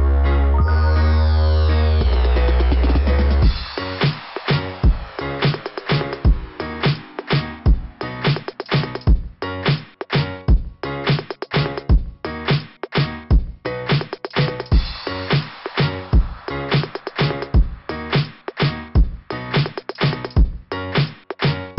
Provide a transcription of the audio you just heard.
(no speech)